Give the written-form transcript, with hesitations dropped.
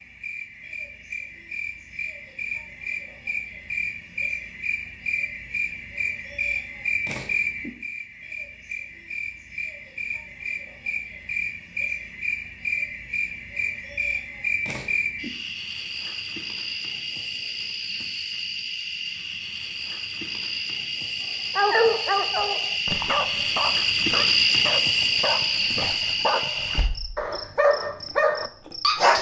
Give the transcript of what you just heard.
(no speech)